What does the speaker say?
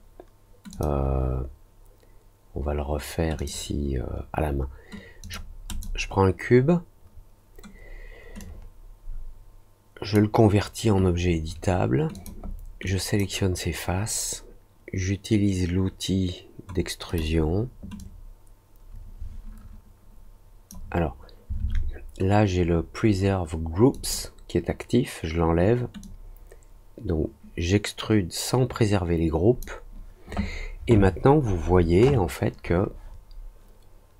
On va le refaire ici à la main. Je prends un cube, je le convertis en objet éditable, je sélectionne ses faces, j'utilise l'outil d'extrusion. Alors là j'ai le Preserve Groups qui est actif, je l'enlève, donc j'extrude sans préserver les groupes, et maintenant vous voyez en fait que